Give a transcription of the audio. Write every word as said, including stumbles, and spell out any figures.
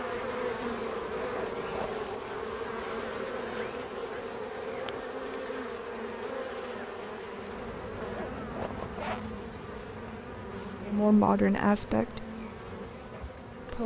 A more modern aspect.